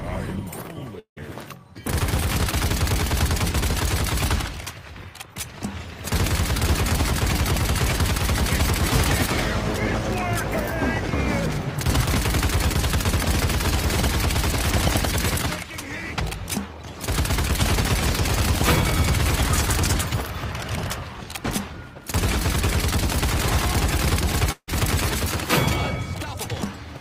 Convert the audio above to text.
(no speech)